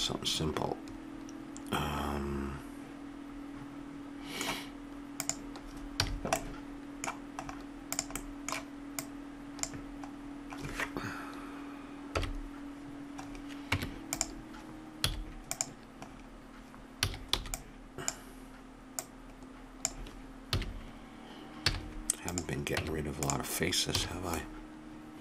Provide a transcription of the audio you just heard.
Something simple. Haven't been getting rid of a lot of faces, have I?